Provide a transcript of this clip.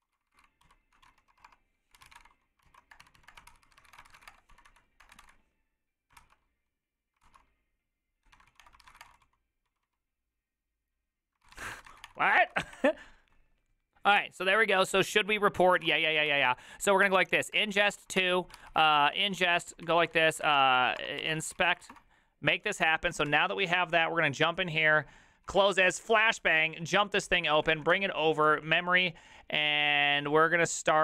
What? All right, so there we go. So should we report? Yeah. So we're going to go like this. Ingest to, ingest, go like this, inspect, make this happen. So now that we have that, we're going to jump in here, close as, flashbang, jump this thing open, bring it over, memory, and we're going to start.